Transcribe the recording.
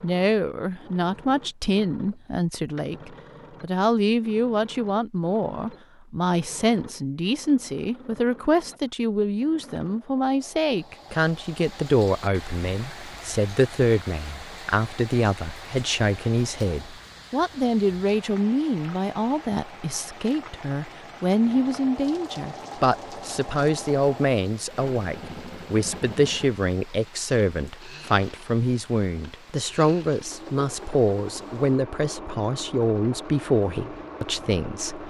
"No, not much tin," answered Lake, "but I'll leave you what you want more, my sense and decency, with a request that you will use them for my sake." "Can't you get the door open then?" said the third man, after the other had shaken his head. What then did Rachel mean by all that escaped her when he was in danger? "But suppose the old man's awake," whispered the shivering ex-servant, faint from his wound. "The strongest must pause when the precipice yawns before him. Such things